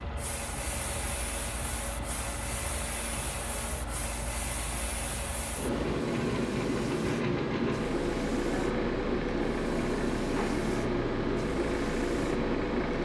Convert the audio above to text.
(no speech)